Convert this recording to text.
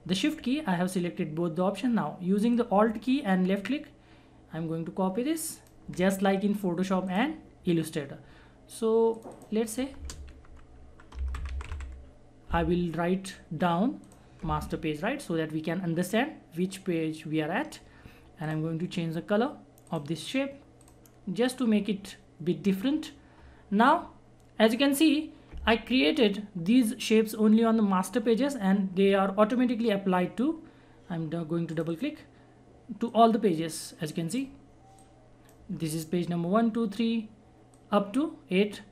the shift key. I have selected both the option. Now using the alt key and left click, I'm going to copy this just like in Photoshop and Illustrator. So let's say I will write down master page, right, so that we can understand which page we are at. And I'm going to change the color of this shape just to make it a bit different. Now as you can see, I created these shapes only on the master pages and they are automatically applied to, I'm going to double click, to all the pages. As you can see, this is page number 1, 2, 3 up to 8.